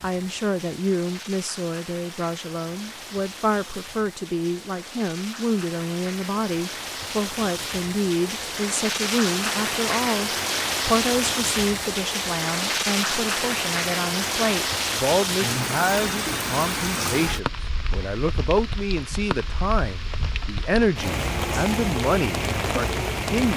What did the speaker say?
I am sure that you, Monsieur de Bragelonne, would far prefer to be, like him, wounded only in the body, for what, indeed, is such a wound after all? Porthos received the dish of lamb, and put a portion of it on his plate. Baldness has its compensations. When I look about me and see the time, the energy, and the money are continually